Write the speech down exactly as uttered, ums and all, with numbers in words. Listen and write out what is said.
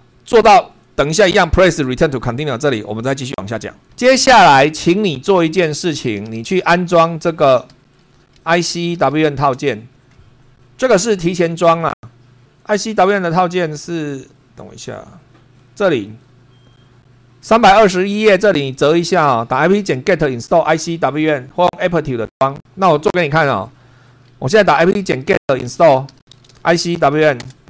做到等一下一样 press return to continue 这里，我们再继续往下讲。接下来，请你做一件事情，你去安装这个 I C W M 套件，这个是提前装啊。I C W M 的套件是，等我一下，这里三百二十一页，这里你折一下啊、哦，打 ip 减 get install I C W M 或 Aptiv 的装。那我做给你看啊、哦，我现在打 ip 减 get install I C W M，